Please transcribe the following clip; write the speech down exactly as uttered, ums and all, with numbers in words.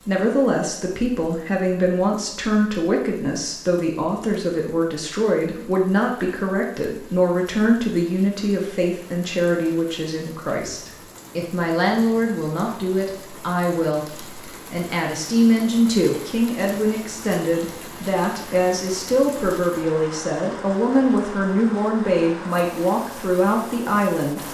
Nevertheless, the people, having been once turned to wickedness, though the authors of it were destroyed, would not be corrected, nor return to the unity of faith and charity which is in Christ. If my landlord will not do it, I will. And add a steam engine too. King Edwin extended that, as is still proverbially said, a woman with her newborn babe might walk throughout the island